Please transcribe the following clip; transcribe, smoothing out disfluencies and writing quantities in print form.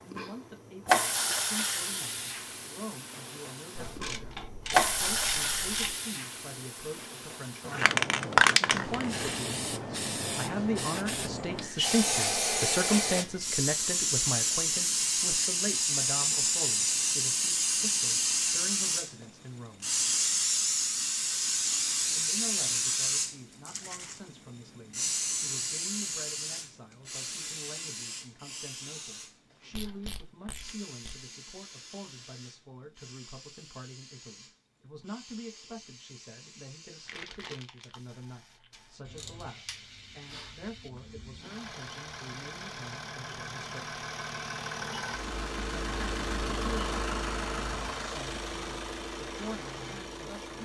You want the paper? Rome could do a little bit later. First, was deceived by the approach of the French army. To conform to these, I have the honor to state succinctly the circumstances connected with my acquaintance with the late Madame Orfoli, the deceased sister, during her residence in Rome. And in a letter which I received not long since from this lady, who was gaining the bread of an exile by teaching languages in Constantinople, she alludes with much feeling to the support afforded by Miss Fuller to the Republican party in Italy. It was not to be expected, she said, that he could escape the dangers of another night, such as the last, and therefore it was her intention to remain in town and share his fate.